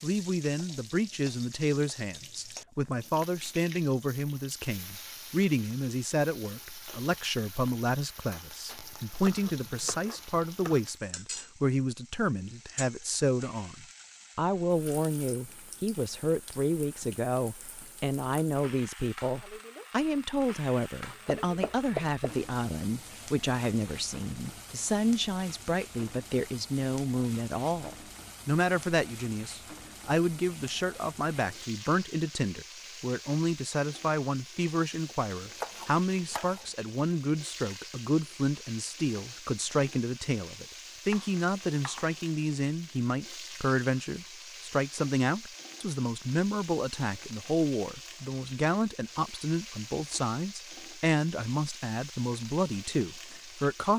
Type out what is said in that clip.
Leave we then the breeches in the tailor's hands, with my father standing over him with his cane, reading him as he sat at work, a lecture upon the latus clavus, and pointing to the precise part of the waistband where he was determined to have it sewed on. I will warn you, he was hurt 3 weeks ago, and I know these people. I am told, however, that on the other half of the island, which I have never seen, the sun shines brightly, but there is no moon at all. No matter for that, Eugenius. I would give the shirt off my back to be burnt into tinder, were it only to satisfy one feverish inquirer how many sparks at one good stroke a good flint and steel could strike into the tail of it. Think ye not that in striking these in, he might, peradventure, strike something out? This was the most memorable attack in the whole war, the most gallant and obstinate on both sides, and, I must add, the most bloody too, for it cost